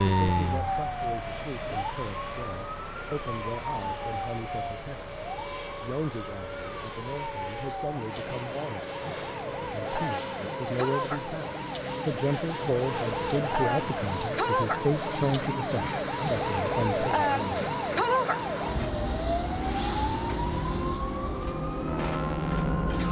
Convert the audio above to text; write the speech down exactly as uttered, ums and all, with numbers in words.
Those who went trustfully to sleep in Pullet Square opened their eyes in Honeysuckle Terrace. Jones's Avenue at the north end had suddenly become Walnut Square, and peace was nowhere to be found. The gentle soul had stood throughout the contest with his face turned to the fence, suffering untold agony. Pull over!